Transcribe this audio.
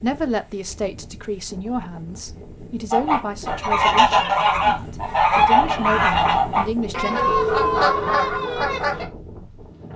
Never let the estate decrease in your hands. It is only by such resolutions as that English noblemen and English gentlemen